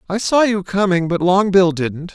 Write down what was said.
I saw you coming, but Longbill didn't.